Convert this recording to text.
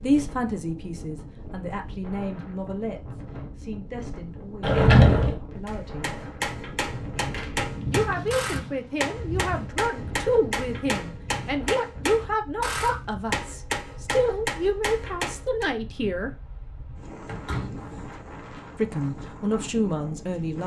These fantasy pieces, and the aptly named novelettes, seem destined always to popularity. You have eaten with him, you have drunk too with him, and yet you have not thought of us. Still, you may pass the night here. Frickin, one of Schumann's early